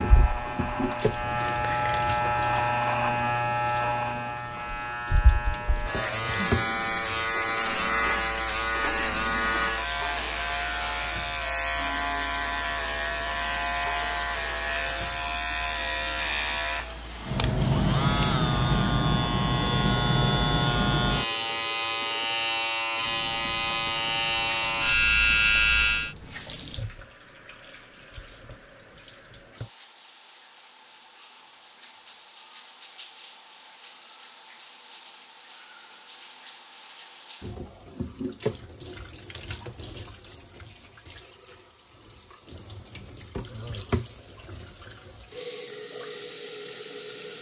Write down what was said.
(no speech)